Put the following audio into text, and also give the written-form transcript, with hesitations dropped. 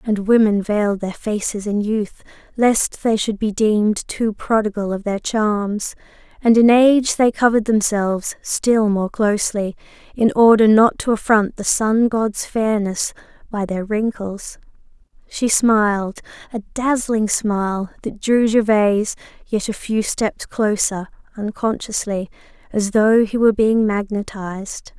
and women veiled their faces in youth, lest they should be deemed too prodigal of their charms, and in age they covered themselves still more closely, in order not to affront the sun-god's fairness by their wrinkles. She smiled, a dazzling smile that drew Gervase yet a few steps closer, unconsciously, as though he were being magnetized.